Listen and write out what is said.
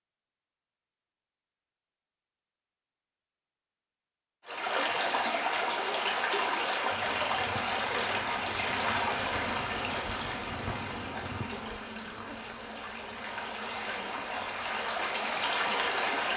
(no speech)